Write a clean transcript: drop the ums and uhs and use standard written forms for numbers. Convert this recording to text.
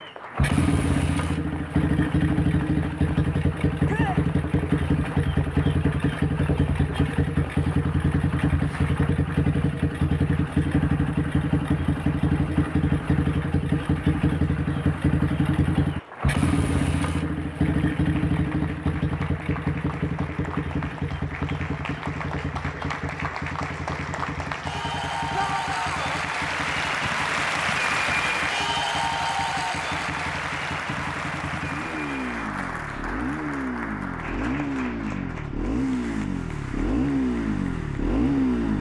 (no speech)